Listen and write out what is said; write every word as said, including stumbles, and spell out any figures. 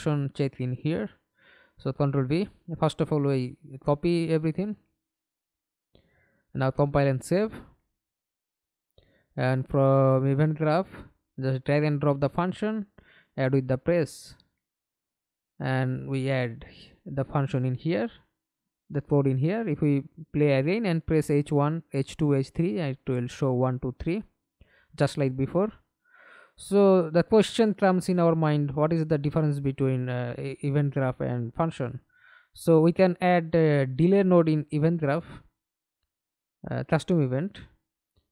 check in here. So Control V. First of all, we copy everything. Now compile and save. And from event graph, just drag and drop the function, add with the press, and we add the function in here, the code in here. If we play again and press H one, H two, H three, it will show one, two, three, just like before. So the question comes in our mind, what is the difference between uh, event graph and function? So we can add a delay node in event graph, uh, custom event,